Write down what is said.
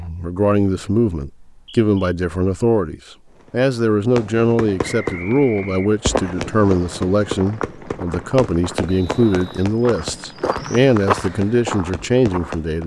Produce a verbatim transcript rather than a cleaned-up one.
regarding this movement, given by different authorities, as there is no generally accepted rule by which to determine the selection of the companies to be included in the lists, and as the conditions are changing from day to